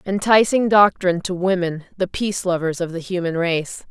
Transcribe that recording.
enticing doctrine to women, the peace lovers of the human race.